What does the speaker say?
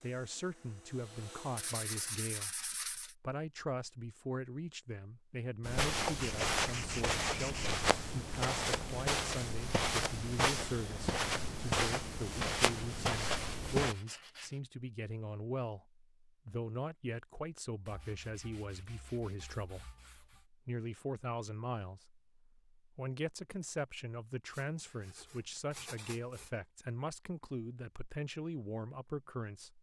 They are certain to have been caught by this gale. But I trust before it reached them, they had managed to get out some sort of shelter and passed a quiet Sunday with the usual service to break the weekday routine. Bones seems to be getting on well, though not yet quite so buckish as he was before his trouble. Nearly 4,000 miles. One gets a conception of the transference which such a gale effects, and must conclude that potentially warm upper currents